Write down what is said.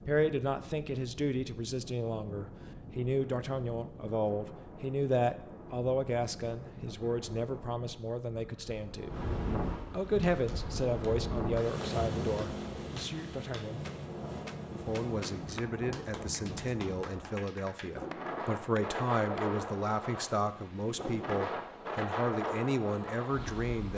Harry did not think it his duty to resist any longer. He knew D'Artagnan of old. He knew that, although a Gascon, his words never promised more than they could stand to. "Oh, good heavens!" said a voice on the other side of the door. "Monsieur D'Artagnan." The phone was exhibited at the Centennial in Philadelphia, but for a time it was the laughingstock of most people, and hardly anyone ever dreamed